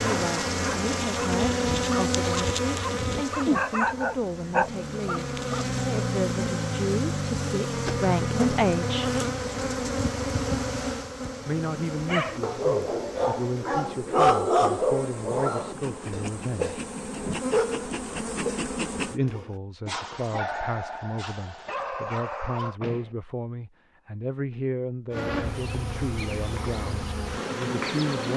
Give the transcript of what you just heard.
However, you take care, confidentially, and conduct them to the door when they take leave. They observe what is due to sex, rank, and age. May not even miss your scope, but will increase your powers by affording wider scope in your revenge. Intervals as the clouds passed from over them, the dark pines rose before me, and every here and there a broken tree lay on the ground. It was the tree of